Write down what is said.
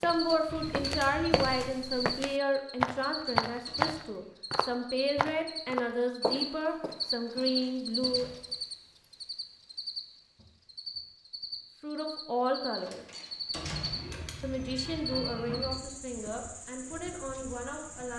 Some wore food entirely white and some clear and transparent as crystal, some pale red and others deeper, some green, blue, fruit of all colors. The magician drew a ring of his finger and put it on one of Aladdin's